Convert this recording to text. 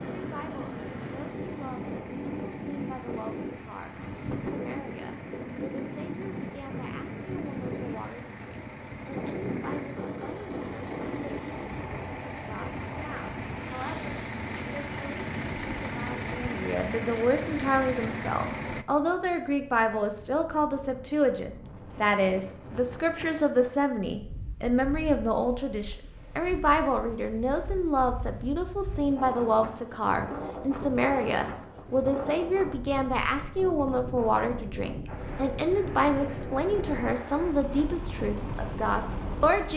In the Bible, Joseph loves a beautiful scene by the well Sychar in Samaria, where the Savior began by asking a woman for water to drink. And in the Bible, despite our numbers, some Christians just put God down. However, their great teachings about Alexandria did the work entirely themselves. Although their Greek Bible is still called the Septuagint, that is, the scriptures of the 70, in memory of the old tradition. Every Bible reader knows and loves that beautiful scene by the well of Sychar in Samaria, where the Savior began by asking a woman for water to drink, and ended by explaining to her some of the deepest truths of God's love. Lord